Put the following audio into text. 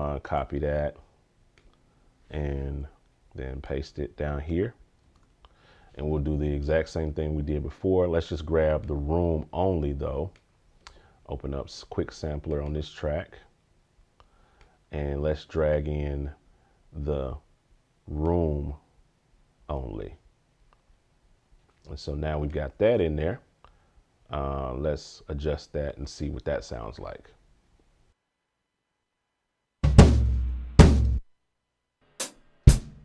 Copy that and then paste it down here. And we'll do the exact same thing we did before. Let's just grab the room only though. Open up Quick Sampler on this track. And let's drag in the room only. And so now we've got that in there. Let's adjust that and see what that sounds like.